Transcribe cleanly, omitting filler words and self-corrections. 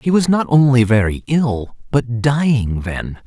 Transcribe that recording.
He was not only very ill, but dying then.